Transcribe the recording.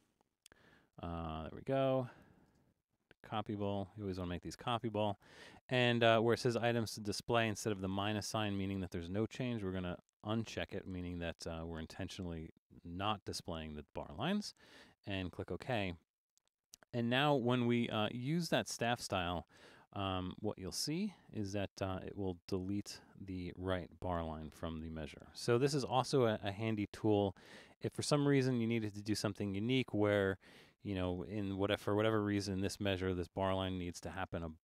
There we go. Copyable. You always want to make these copyable. And where it says items to display, instead of the minus sign, meaning that there's no change, we're going to uncheck it, meaning that we're intentionally not displaying the bar lines, and click OK. And now when we use that staff style, what you'll see is that it will delete the right bar line from the measure. So this is also a handy tool if for some reason you needed to do something unique where, you know, for whatever reason this bar line needs to happen